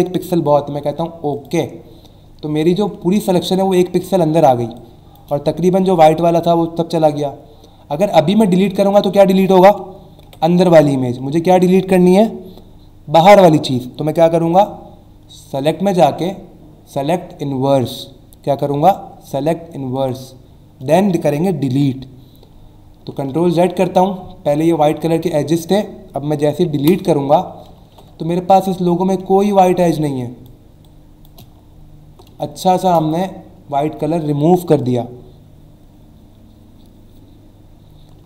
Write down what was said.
1 pixel बहुत, मैं कहता हूँ ओके, तो मेरी जो पूरी सिलेक्शन है वो 1 पिक्सल अंदर आ गई और तकरीबन जो वाइट वाला था वो तब चला गया। अगर अभी मैं डिलीट करूँगा तो क्या डिलीट होगा, अंदर वाली इमेज। मुझे क्या डिलीट करनी है, बाहर वाली चीज़। तो मैं क्या करूँगा, सेलेक्ट में जाके सेलेक्ट इन्वर्स, क्या करूँगा, सेलेक्ट इन्वर्स, देन करेंगे डिलीट। तो कंट्रोल Z करता हूँ, पहले ये वाइट कलर के एजेस थे, अब मैं जैसे डिलीट करूँगा तो मेरे पास इस लोगो में कोई वाइट एज नहीं है। अच्छा सा हमने वाइट कलर रिमूव कर दिया।